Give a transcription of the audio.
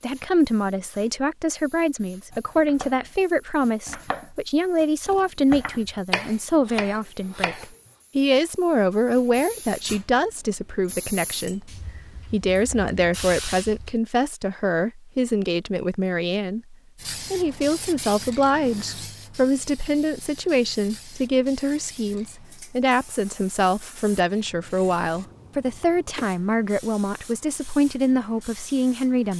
had come to Modestly to act as her bridesmaids, according to that favorite promise which young ladies so often make to each other and so very often break. He is, moreover, aware that she does disapprove the connection. He dares not, therefore, at present confess to her his engagement with Marianne, and he feels himself obliged, from his dependent situation, to give into her schemes, and absent himself from Devonshire for a while. For the third time, Margaret Wilmot was disappointed in the hope of seeing Henry Dunbar.